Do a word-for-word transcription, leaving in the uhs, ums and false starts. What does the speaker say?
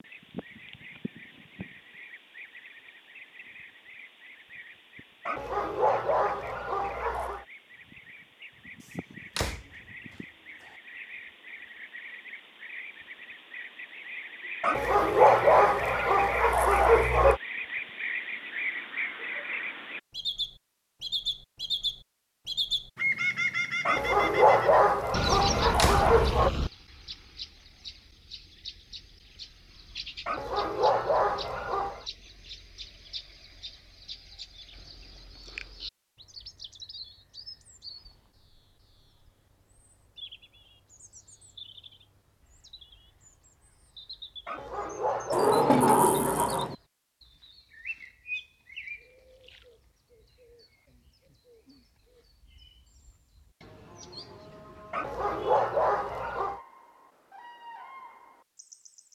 (no speech)